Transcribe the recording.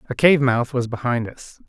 A cave mouth was behind us.